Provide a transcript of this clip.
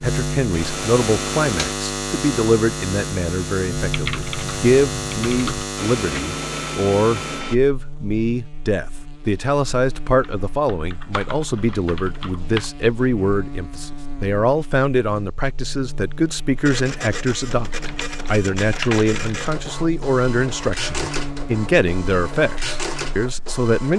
Patrick Henry's notable climax could be delivered in that manner very effectively. Give me liberty, or give me death. The italicized part of the following might also be delivered with this every word emphasis. They are all founded on the practices that good speakers and actors adopt, either naturally and unconsciously or under instruction, in getting their effects, so that many